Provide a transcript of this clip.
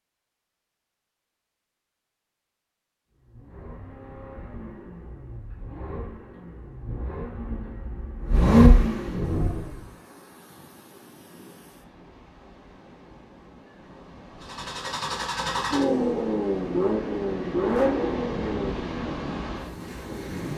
(no speech)